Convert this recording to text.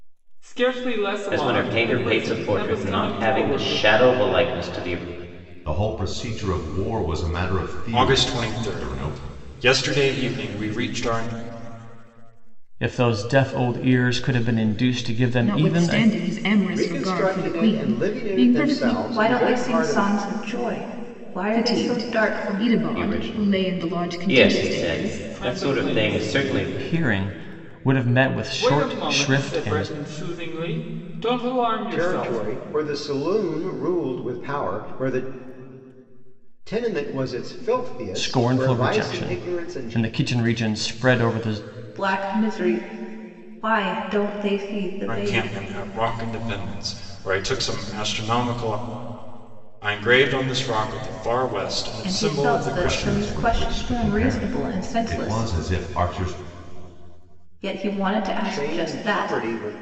Scarcely less as when a painter paints a portrait not having the shadow of a likeness to the whole procedure of war was a matter of theory. August 23rd. Yesterday evening we reached our... If those deaf old ears could have been induced to give them even his amorous regard for the Queen, being perfectly... Why don't they sing songs of joy? Why are they so dark from Edabond, who lay in the large contiguous days? Yes, that sort of thing is certainly... Hearing would have met with short shrift and... soothingly. Don't alarm yourself. Territory where the saloon ruled with power, where the tenement was its filthiest, scornful rejection, and the kitchen region spread over the... Black misery. Why don't they feed the baby? Encampment at Rock Independence, where I took some astronomical... I engraved on this rock of the far west a symbol of the Christians. Questions unreasonable and senseless. It was as if Archer's... Yet he wanted to ask just that.